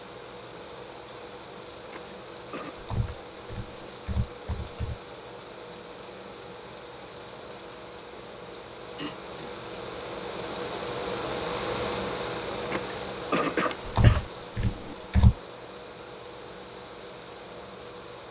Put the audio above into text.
(no speech)